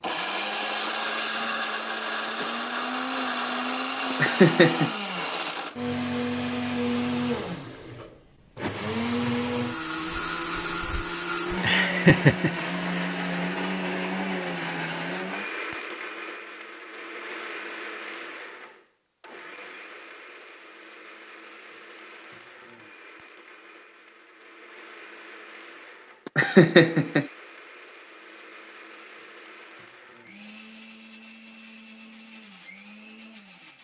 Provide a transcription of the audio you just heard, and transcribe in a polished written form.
(no speech)